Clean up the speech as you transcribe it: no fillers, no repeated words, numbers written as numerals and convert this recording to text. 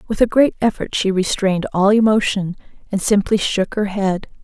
With a great effort she restrained all emotion and simply shook her head.